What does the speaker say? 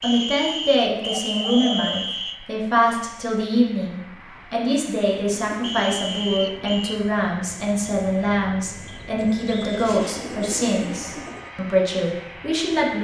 On the 10th day of the same lunar month, they fast till the evening, and this day they sacrifice a bull and 2 rams and 7 lambs and a kid of the goats for sins. Temperature. We should not